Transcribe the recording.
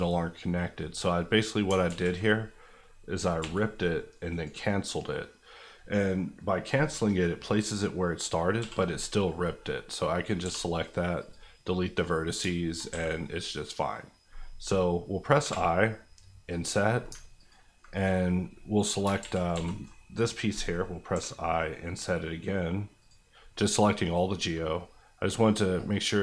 aren't connected. So basically what I did here is I ripped it and then canceled it. And by canceling it, it places it where it started, but it still ripped it. So I can just select that, delete the vertices, and it's just fine. So we'll press I, inset, and we'll select this piece here. We'll press I, inset it again, just selecting all the geo. I just wanted to make sure